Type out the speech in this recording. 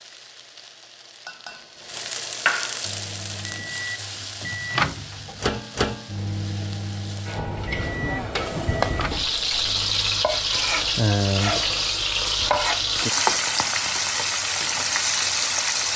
And